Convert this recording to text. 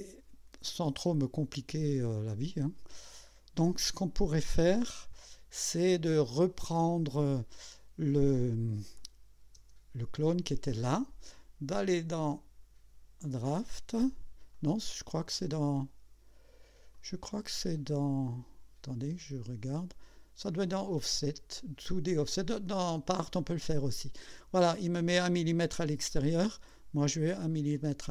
sans trop me compliquer la vie, hein. Donc ce qu'on pourrait faire, c'est de reprendre le clone qui était là, d'aller dans Draft. Non, je crois que c'est dans... Attendez, je regarde. Ça doit être dans Offset, 2D Offset. Dans Part, on peut le faire aussi. Voilà, il me met 1 mm à l'extérieur. Moi, je vais 1 mm